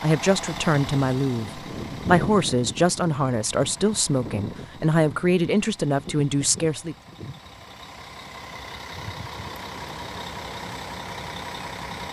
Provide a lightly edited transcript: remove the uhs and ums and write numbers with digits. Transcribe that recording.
I have just returned to my Louvre. My horses, just unharnessed, are still smoking, and I have created interest enough to induce scarcely...